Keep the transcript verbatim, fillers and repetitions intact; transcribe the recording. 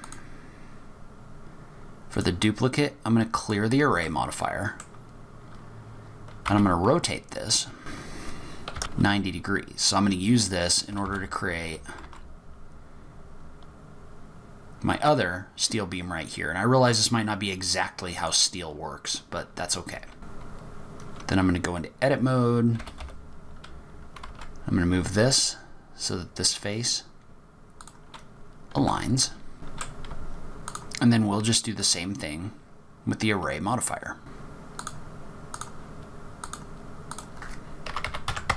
For the duplicate, I'm going to clear the array modifier, and I'm going to rotate this ninety degrees. So I'm going to use this in order to create my other steel beam right here. And I realize this might not be exactly how steel works, but that's okay. Then I'm going to go into edit mode. I'm going to move this so that this face aligns. And then we'll just do the same thing with the array modifier.